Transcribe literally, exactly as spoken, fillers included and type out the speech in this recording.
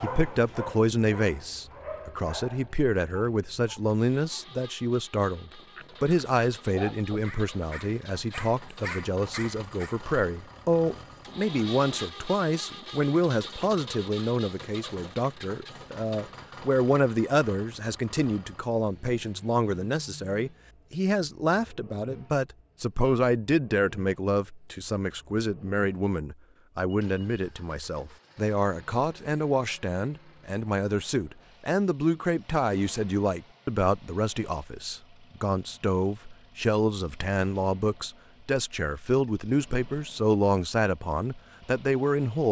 He picked up the cloisonné vase. Across it he peered at her with such loneliness that she was startled. But his eyes faded into impersonality as he talked of the jealousies of Gopher Prairie. "Oh, maybe once or twice, when Will has positively known of a case where doctor, uh, where one of the others has continued to call on patients longer than necessary. He has laughed about it, but—" "Suppose I did dare to make love to some exquisite married woman. I wouldn't admit it to myself." "They are a cot and a washstand, and my other suit, and the blue crepe tie you said you liked." About the rusty office. Gaunt stove, shelves of tan law books, desk chair filled with newspapers so long sat upon that they were in holes